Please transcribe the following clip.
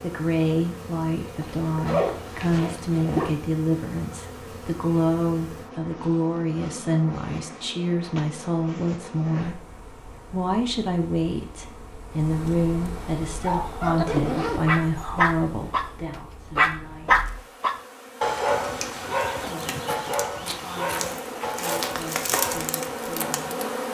The gray light of dawn comes to me like a deliverance. The glow of the glorious sunrise cheers my soul once more. Why should I wait in the room that is still haunted by my horrible doubts of the night?